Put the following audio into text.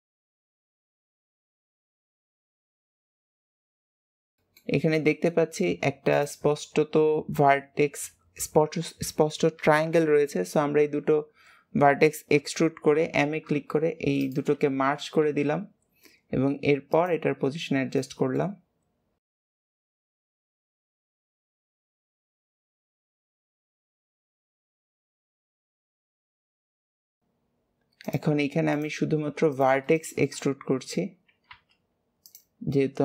এখানে দেখতে পাচ্ছি একটা স্পষ্টত ভার্টেক্স স্পষ্ট ট্রায়াঙ্গেল রয়েছে। সো আমরা এই দুটো ভার্টেক্স এক্সট্রুড করে এম এ ক্লিক করে এই দুটোকে মার্জ করে দিলাম এবং এরপর এটার পজিশন অ্যাডজাস্ট করলাম। এখন এখানে আমি শুধুমাত্র ভার্টেক্স এক্সট্রুড করছি, যেহেতু